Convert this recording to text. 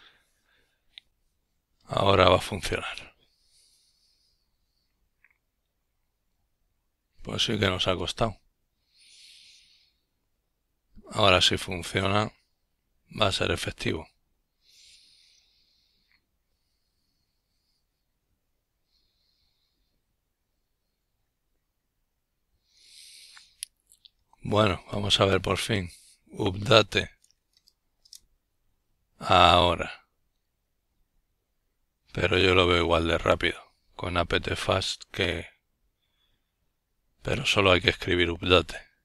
Ahora va a funcionar. Pues sí que nos ha costado. Ahora si funciona, va a ser efectivo. Bueno, vamos a ver por fin. Update. Ahora. Pero yo lo veo igual de rápido. Con apt-fast que... Pero solo hay que escribir update.